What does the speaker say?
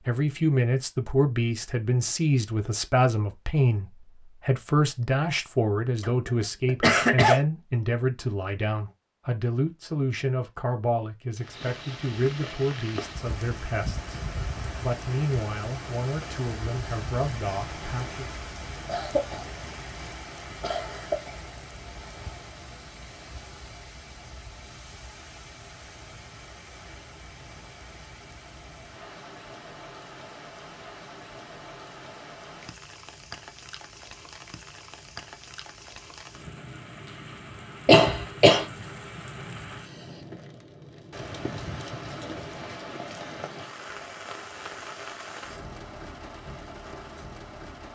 Every few minutes the poor beast had been seized with a spasm of pain, had first dashed forward as though to escape it, and then endeavored to lie down. A dilute solution of carbolic is expected to rid the poor beasts of their pests, but meanwhile 1 or 2 of them have rubbed off patches.